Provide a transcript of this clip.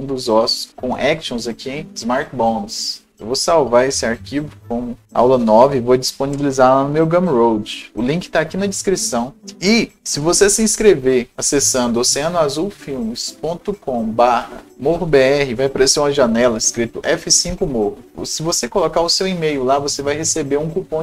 dos ossos com actions aqui, Smart Bones. Eu vou salvar esse arquivo com aula 9 e vou disponibilizar lá no meu Gumroad. O link está aqui na descrição. E se você se inscrever acessando oceanoazulfilmes.com/morrobr, vai aparecer uma janela escrito F5 Morro. Se você colocar o seu e-mail lá, você vai receber um cupom